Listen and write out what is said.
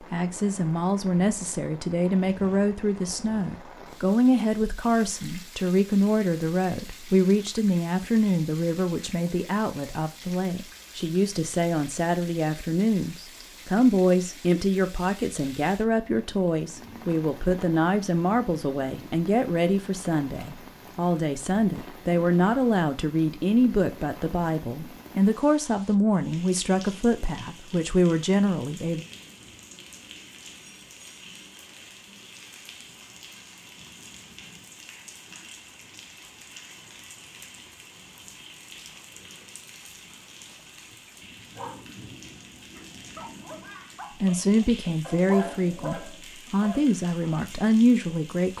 Axes and mauls were necessary today to make a road through the snow. Going ahead with Carson to reconnoiter the road, we reached in the afternoon the river which made the outlet of the lake. She used to say on Saturday afternoons, "Come, boys, empty your pockets and gather up your toys. We will put the knives and marbles away and get ready for Sunday." All day Sunday, they were not allowed to read any book but the Bible. In the course of the morning, we struck a footpath, which we were generally able and soon became very frequent. On these I remarked unusually great